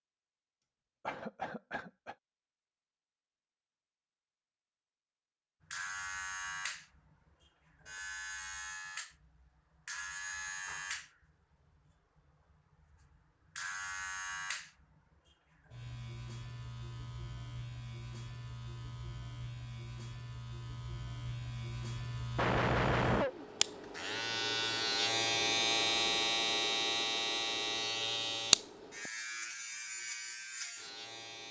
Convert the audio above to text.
(no speech)